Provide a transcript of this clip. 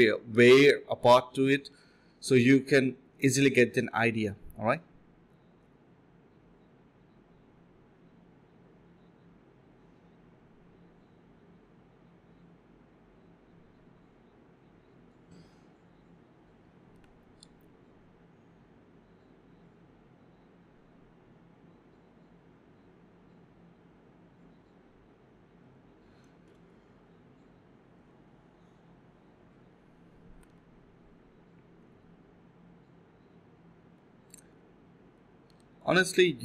way apart to it, so you can easily get an idea. All right. Honestly,